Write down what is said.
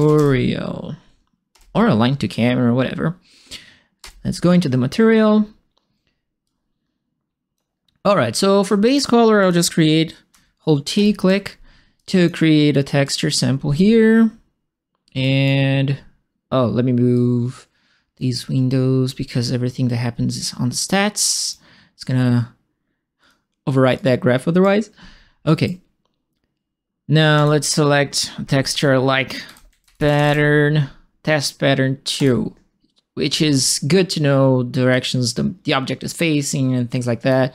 tutorial or align to camera, whatever. Let's go into the material. All right, so for base color, I'll just hold T, click to create a texture sample here. And let me move these windows because everything that happens is on the stats. It's gonna overwrite that graph otherwise. Okay. Now let's select a texture like pattern, test pattern 2, which is good to know directions the object is facing and things like that.